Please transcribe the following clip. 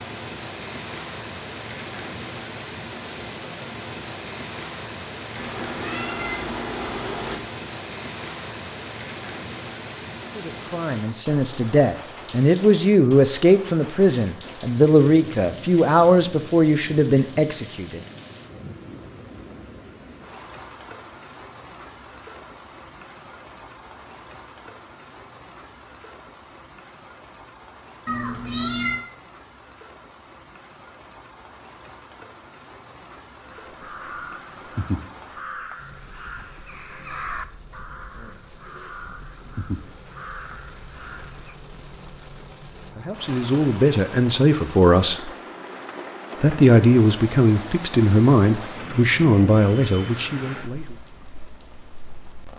Crime and sentenced to death, and it was you who escaped from the prison at Villarica a few hours before you should have been executed. Perhaps it is all the better and safer for us. That the idea was becoming fixed in her mind was shown by a letter which she wrote later.